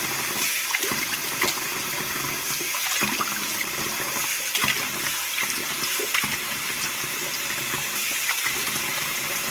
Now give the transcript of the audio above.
(no speech)